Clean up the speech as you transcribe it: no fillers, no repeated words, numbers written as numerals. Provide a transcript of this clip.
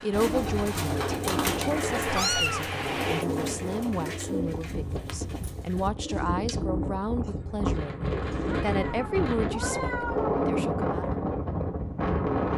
In oval joy cards, take the choicest dust they into her slim, waxen little fingers, and watched her eyes grow round with pleasure, that at every word you speak, there shall come out